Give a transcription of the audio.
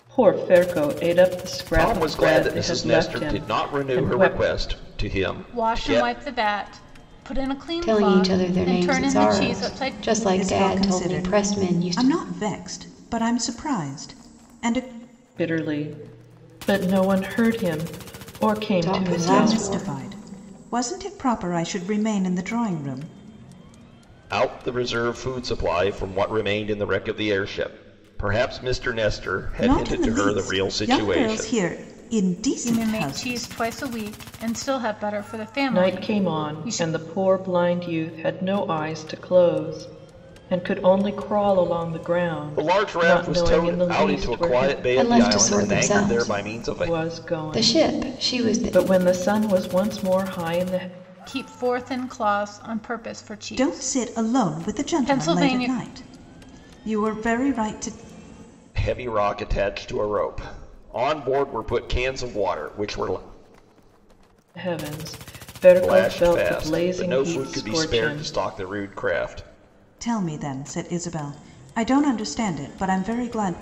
Poor Ferko ate up the scrap Tom was glad that Mrs. Nestor did not renew her request to him. Wash and wipe the bat. Put in a clean cloth. Telling each other their names and sorrows, just like Dad told me pressmen used to. I'm not vexed, but I'm surprised. And bitterly. But no one heard him, or came to his house. Mystified. Wasn't it proper I should remain in the drawing room? Out the reserve food supply from what remained in the wreck of the airship. Perhaps Mr. Nestor had hinted to her the real situation. Young girls here in decent houses. You may make cheese twice a week and still have butter for the family. Night came on, and the poor blind youth had no eyes to close, and could only crawl along the ground. The large raft was towed out into a quiet bay of the island and anchored there by means of the ship. She was But when the sun was once more high in the keep 4 thin cloths on purpose for cheese. Don't sit alone with the gentleman late at night. You were very right to... Heavy rock attached to a rope. On board were put cans of water, which were... Heavens, Ferko felt the blazing heat scorch him. No food could be spared to stock the rude craft. Tell me then, said Isabel. I don't understand it, but I'm very glad...